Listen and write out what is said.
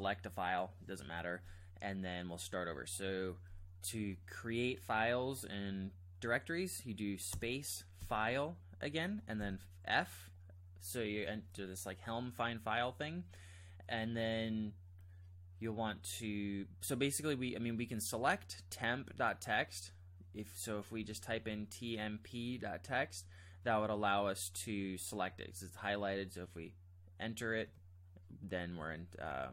select a file, doesn't matter, and then we'll start over. So to create files and directories, you do space file again, and then F. So you enter this like Helm find file thing, and then you'll want to, so basically we can select temp.txt. If we just type in tmp.txt, that would allow us to select it because it's highlighted. So if we enter it, then we're in